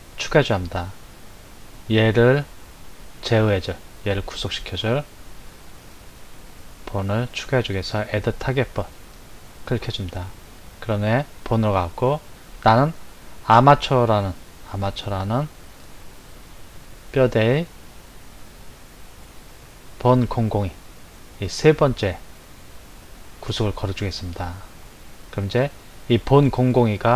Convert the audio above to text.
추가조합니다. 얘를 제어해줘. 얘를 구속시켜줄 번호를 추가해주기 위해서 add 타겟번 클릭해줍니다. 그러면 번호가 갖고 나는 아마추어라는 뼈대의 번 002 이 세 번째 구속을 걸어주겠습니다. 그럼 이제 이 번 002가